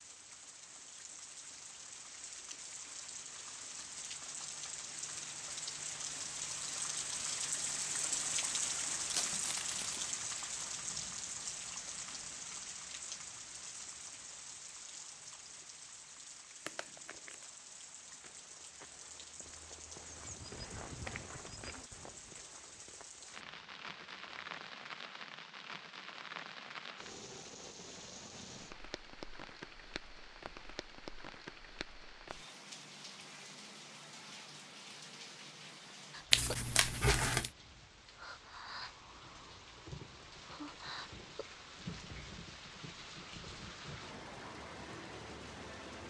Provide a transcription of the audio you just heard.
(no speech)